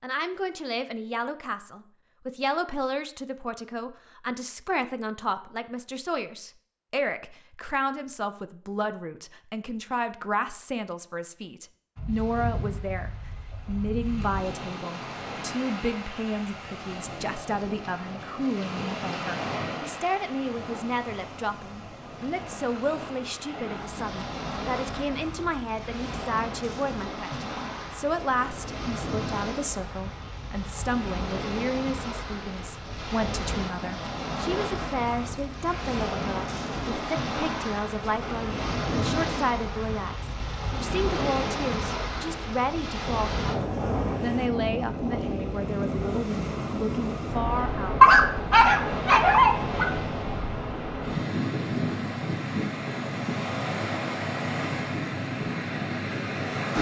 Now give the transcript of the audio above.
and I'm going to live in a yellow castle, with yellow pillars to the portico and a square thing on top, like Mr. Sawyer's." Eric crowned himself with bloodroot and contrived grass sandals for his feet. Nora was there, knitting by a table, 2 big pans of cookies just out of the oven cooling in front of her. He stared at me with his nether lip dropping, and looked so willfully stupid of a sudden that it came into my head that he desired to avoid my question. So at last he slipped out of the circle and, stumbling with weariness and sleepiness, went to Tree Mother. She was a fair, sweet, dumpling little girl, with thick pigtails of light brown hair and short-sighted blue eyes, which seemed to hold tears, just ready to fall from them. Then they lay up in the hay where there was a little window looking far out.